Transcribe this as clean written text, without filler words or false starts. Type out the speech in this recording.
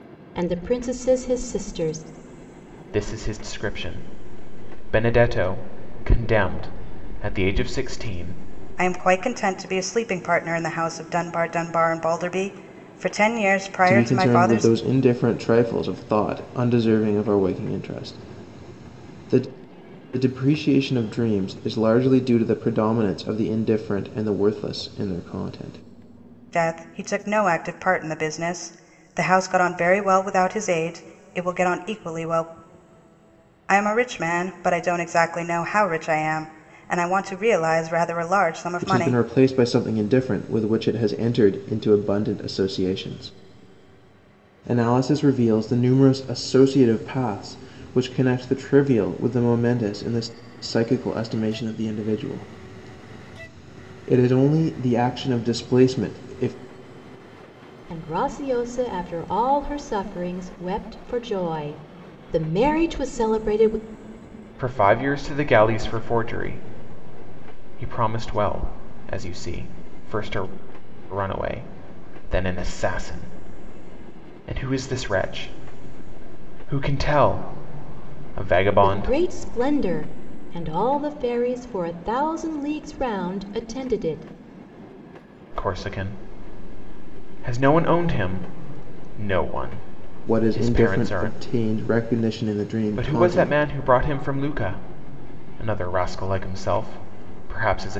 And the princesses his sisters. This is his description. Benedetto, condemned, at the age of 16. I am quite content to be a sleeping partner in the house of Dunbar, Dunbar, and Balderby. For 10 years prior to my father's... with those indifferent trifles of thought, undeserving of our waking interest. The depreciation of dreams is largely due to the predominance of the indifferent and the worthless in their content. Death, he took no active part in the business. The house got on very well without his aid. It will get on equally well. I am a rich man, but I don't exactly know how rich I am, and I want to realize rather a large sum of money. Which has been replaced by something indifferent with which it has entered into abundant associations. Analysis reveals the numerous associative paths which connect the trivial with the momentous in the psychical estimation of the individual. It is only the action of displacement if... And Graciosa, after all her sufferings, wept for joy. The marriage was celebrated with... For 5 years to the galleys for forgery. He promised well, as you see, first a runaway, then an assassin. And who is this wretch? Who can tell? A vagabond? With great splendor, and all the fairies for 1,000 leagues round attended it. Corsican. Has no one owned him? No one. What is indifferent obtained recognition in the dream. But who was that man who brought him from Lucca? Another rascal like himself, perhaps as